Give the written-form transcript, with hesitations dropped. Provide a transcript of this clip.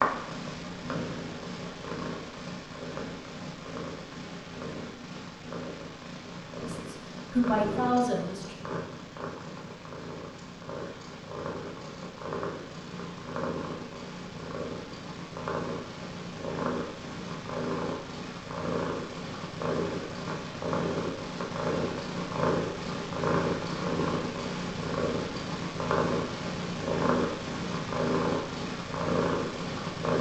By thousands.